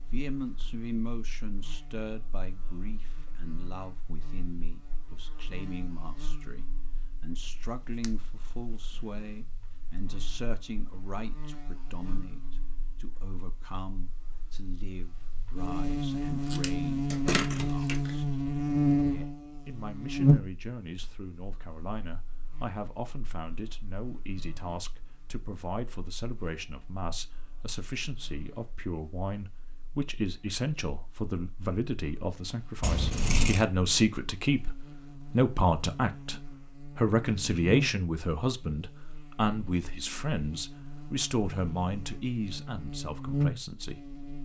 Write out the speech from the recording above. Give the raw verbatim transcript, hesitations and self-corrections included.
Vehemence of emotion stirred by grief and love within me was claiming mastery and struggling for full sway and asserting a right to predominate, to overcome, to live, rise and reign at last. In my missionary journeys through North Carolina, I have often found it no easy task to provide for the celebration of Mass a sufficiency of pure wine, which is essential for the validity of the sacrifice. He had no secret to keep, no part to act. Her reconciliation with her husband and with his friends restored her mind to ease and self-complacency.